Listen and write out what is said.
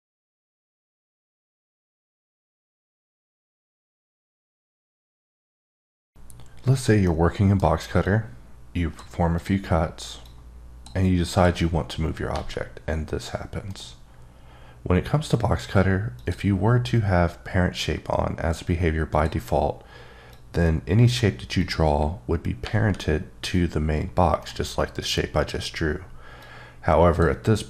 Let's say you're working in Box Cutter, you perform a few cuts, and you decide you want to move your object, and this happens. When it comes to Box Cutter, if you were to have parent shape on as a behavior by default, then any shape that you draw would be parented to the main box, just like the shape I just drew. However, at this